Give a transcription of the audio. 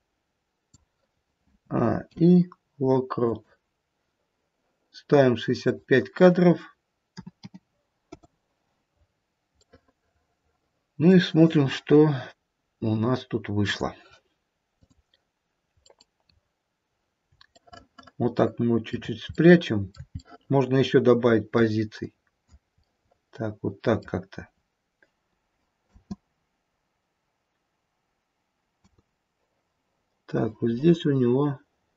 И локроп. Ставим 65 кадров. Ну и смотрим, что у нас тут вышло. Вот так мы чуть-чуть спрячем. Можно еще добавить позиций. Так, вот так как-то. Так, вот здесь у него